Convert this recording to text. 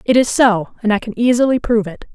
It is so, and I can easily prove it.